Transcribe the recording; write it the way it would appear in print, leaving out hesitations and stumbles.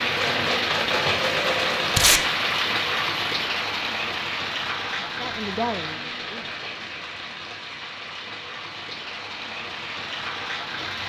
That in the gallery.